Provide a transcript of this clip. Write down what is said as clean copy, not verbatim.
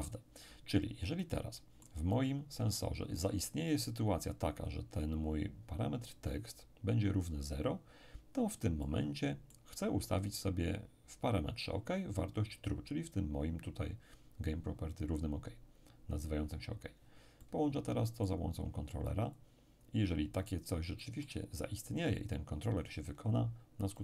Czyli jeżeli teraz w moim sensorze zaistnieje sytuacja taka, że ten mój parametr tekst będzie równy 0, to w tym momencie chcę ustawić sobie w parametrze OK wartość true, czyli w tym moim tutaj GameProperty równym OK, nazywającym się OK. Połączę teraz to za pomocą kontrolera i jeżeli takie coś rzeczywiście zaistnieje i ten kontroler się wykona, na skutek